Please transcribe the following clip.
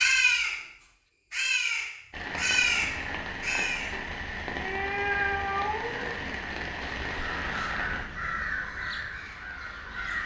(no speech)